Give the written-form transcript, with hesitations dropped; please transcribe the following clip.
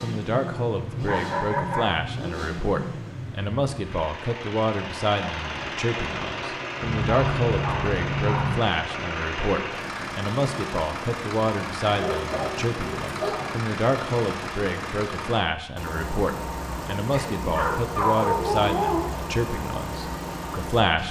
From the dark hull of the brig broke a flash and a report, and a musket ball cut the water beside them with a chirping noise. From the dark hull of the brig broke a flash and a report, and a musket ball cut the water beside them with a chirping noise. From the dark hull of the brig broke a flash and a report, and a musket ball cut the water beside them with a chirping noise. The flash